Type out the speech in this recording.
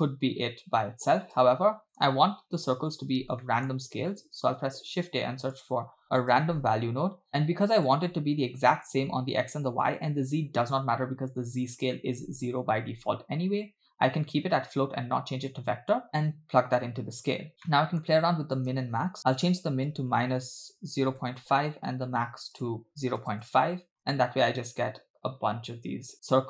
could be it by itself. However, I want the circles to be of random scales, so I'll press Shift A and search for a random value node. And because I want it to be the exact same on the X and the Y, and the Z does not matter because the Z scale is 0 by default anyway, I can keep it at float and not change it to vector and plug that into the scale. Now I can play around with the min and max. I'll change the min to minus 0.5 and the max to 0.5. And that way I just get a bunch of these circles.